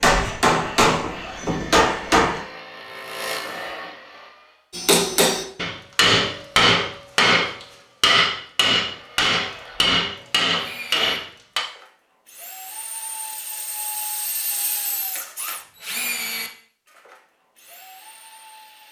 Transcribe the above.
(no speech)